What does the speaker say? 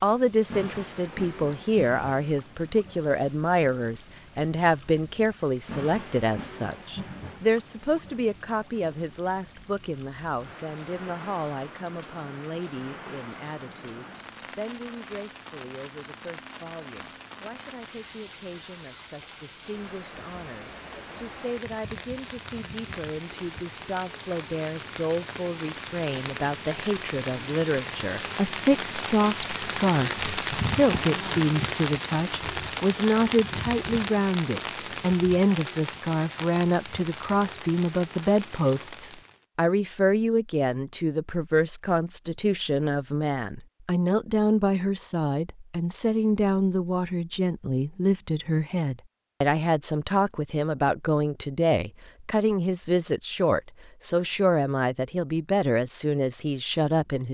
All the disinterested people here are his particular admirers and have been carefully selected as such. There's supposed to be a copy of his last book in the house, and in the hall I come upon ladies in attitudes, bending gracefully over the first volume. Why should I take the occasion of such distinguished honors to say that I begin to see deeper into Gustave Flaubert's doleful refrain about the hatred of literature? A thick, soft scarf, silk it seemed to the touch, was knotted tightly round it, and the end of the scarf ran up to the crossbeam above the bedposts. I refer you again to the perverse constitution of man. I knelt down by her side, and setting down the water gently, lifted her head. I had some talk with him about going today, cutting his visit short, so sure am I that he'll be better as soon as he's shut up in his